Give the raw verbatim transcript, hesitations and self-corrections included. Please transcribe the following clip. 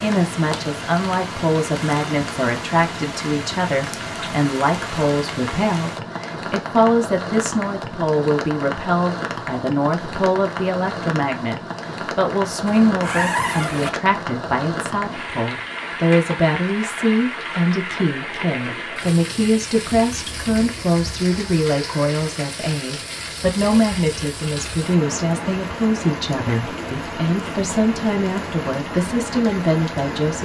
Inasmuch as unlike poles of magnets are attracted to each other and like poles repelled, it follows that this north pole will be repelled by the north pole of the electromagnet, but will swing over and be attracted by its south pole. There is a battery C and a key K. When the key is depressed, current flows through the relay coils F A, but no magnetism is produced as they oppose each other. And for some time afterward, the system invented by Joseph